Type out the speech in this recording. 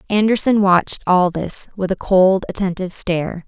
Anderson watched all this with a cold, attentive stare.